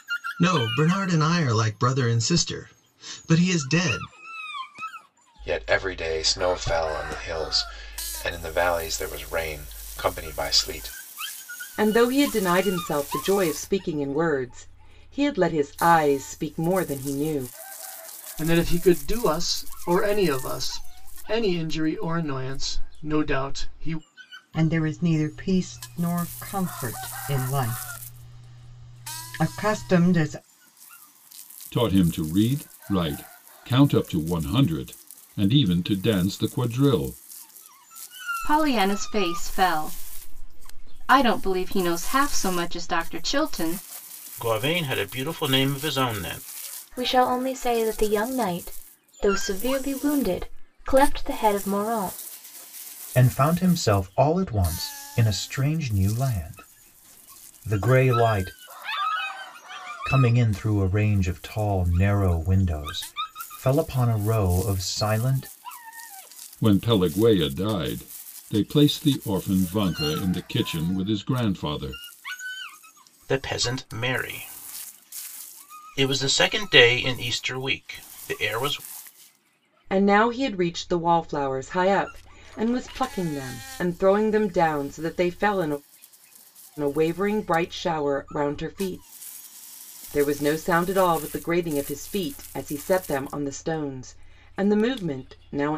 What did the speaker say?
No, Bernard and I are like brother and sister. But he is dead. Yet every day snow fell on the hills, and in the valleys there was rain, accompanied by sleet. And though he had denied himself the joy of speaking in words, he had let his eyes speak more than he knew. And that if he could do us, or any of us, any injury or annoyance, no doubt he... And there is neither peace nor comfort in life. Accustomed as... Taught him to read, write, count up to 100, and even to dance the quadrille. Pollyanna's face fell. I don't believe he knows half so much as Dr. Chilton. Gauvain had a beautiful name of his own then. We shall only say that the young knight, though severely wounded, cleft the head of Moraunt, and found himself all at once in a strange new land. The grey light, coming in through a range of tall, narrow windows, fell upon a row of silent... When Pelagueya died, they placed the orphan Vanka in the kitchen with his grandfather, the peasant Mary. It was the second day in Easter week. The air was... And now he had reached the wallflowers high up, and was plucking them, and throwing them down so that they fell in a wavering bright shower round her feet. There was no sound at all but the grating of his feet as he set them on the stones, and the movement, now